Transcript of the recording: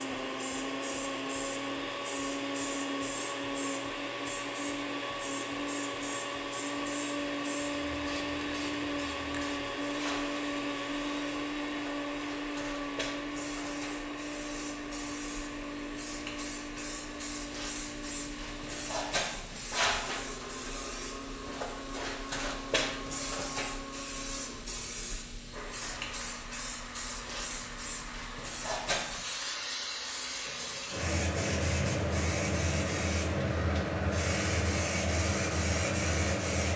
(no speech)